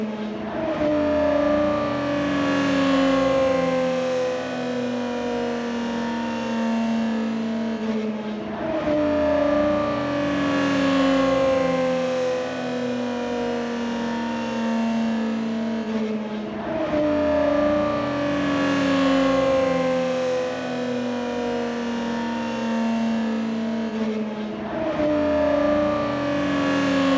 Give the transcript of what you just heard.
(no speech)